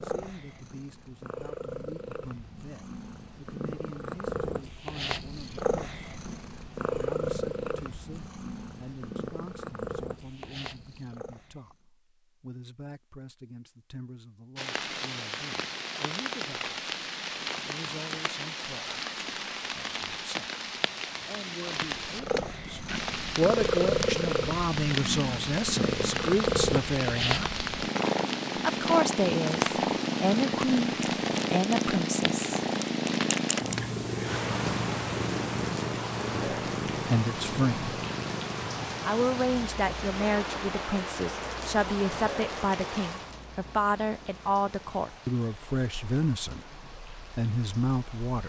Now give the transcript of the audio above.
saying that the beast was about to leap upon the vet, the Canadian hastily climbed one of the cliffs, got a set-to and ensconced himself on the edge of the canopy top, with his back pressed against the timbers of the log bed. As he developed, there was always some flaw and will be able to see what a collection of Bob Ingersoll's essays greets the fairy now. Of course there is, and a queen and a princess. And its friend. I will arrange that your marriage with the princess shall be accepted by the king, her father, and all the court. Of fresh venison, and his mouth watered.